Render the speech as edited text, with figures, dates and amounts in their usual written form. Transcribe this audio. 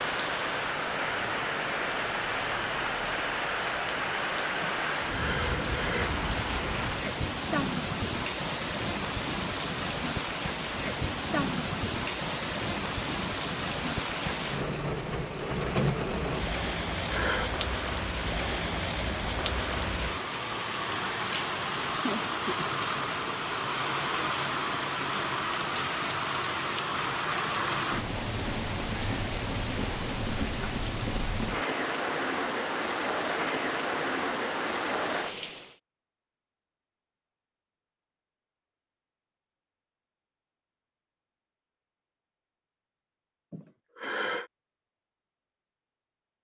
Xong. Xong.